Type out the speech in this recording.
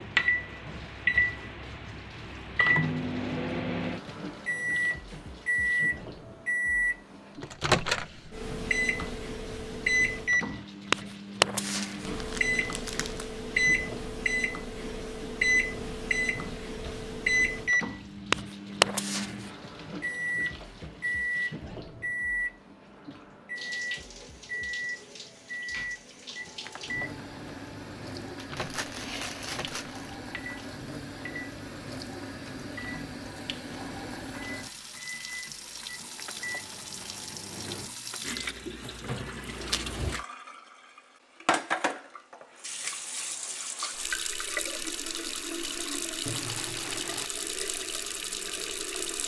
(no speech)